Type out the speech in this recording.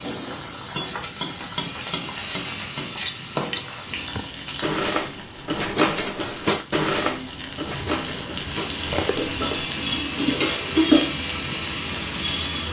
(no speech)